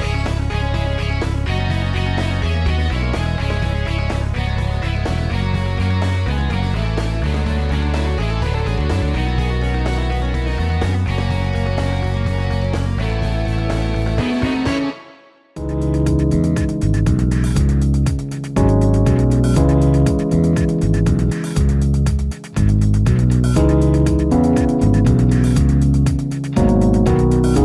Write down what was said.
(no speech)